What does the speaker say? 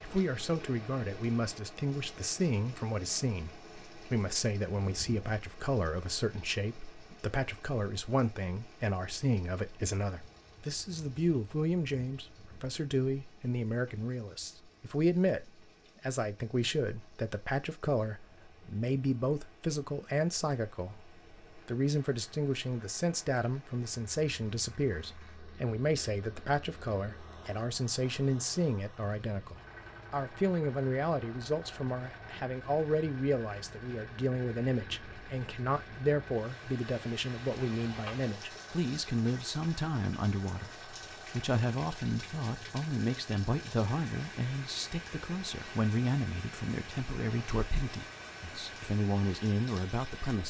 If we are so to regard it, we must distinguish the seeing from what is seen. We must say that when we see a patch of color of a certain shape, the patch of color is one thing, and our seeing of it is another. This is the view of William James, Professor Dewey, and the American realists. If we admit, as I think we should, that the patch of color may be both physical and psychical, the reason for distinguishing the sense datum from the sensation disappears, and we may say that the patch of color and our sensation in seeing it are identical. Our feeling of unreality results from our having already realized that we are dealing with an image, and cannot therefore be the definition of what we mean by an image. Fleas can live some time underwater, which I have often thought only makes them bite the harder and stick the closer when reanimated from their temporary torpidity. If anyone is in or about the premises